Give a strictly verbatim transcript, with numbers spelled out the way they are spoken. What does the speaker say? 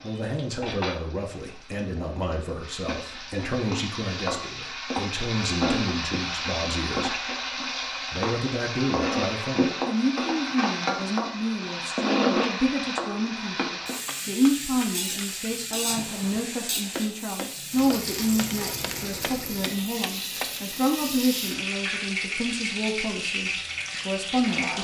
Well, the hands held her rather roughly, and did not mind for herself. In turning, she cried desperately. Their tones intended to reach Bob's ears. They were at the back door, trying to find. The new King of England was not merely a strong but a bigoted Roman Catholic. The English Parliament and the states alike had no trust in King Charles, nor was the English Knights who was popular in Holland. A strong opposition arose against the prince's war policy. The correspondence